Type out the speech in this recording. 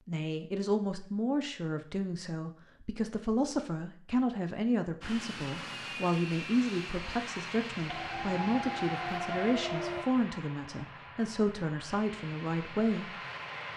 Nay, it is almost more sure of doing so, because the philosopher cannot have any other principle, while he may easily perplex his judgment by a multitude of considerations foreign to the matter, and so turn aside from the right way.